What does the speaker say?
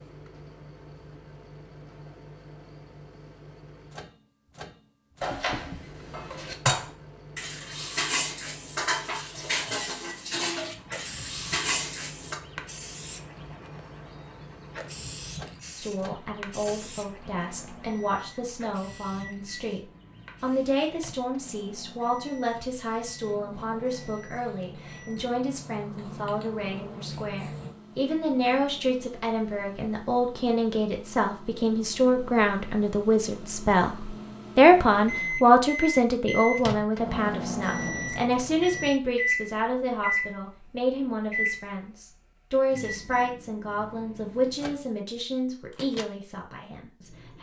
Stool at an old oak desk and watched the snow falling in the street. On the day the storm ceased, Walter left his high stool and ponderous book early, and joined his friends in solid array in their square. Even the narrow streets of Edinburgh and the old Canongate itself became historic ground under the wizard's spell. Thereupon Walter presented the old woman with a pound of snuff, and as soon as Green Breeks was out of the hospital, made him one of his friends. Stories of sprites and goblins, of witches and magicians, were eagerly sought by him.